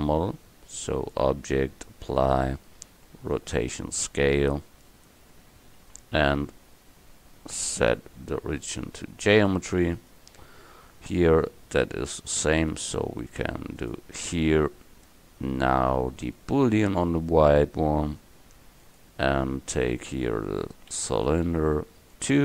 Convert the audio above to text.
model. So object, apply, rotation scale, and set the region to geometry. Here that is the same, so we can do here now the boolean on the white one, and take here the cylinder